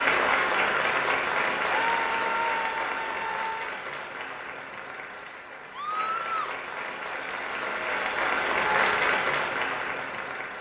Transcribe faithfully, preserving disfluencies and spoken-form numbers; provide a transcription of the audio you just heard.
(no speech)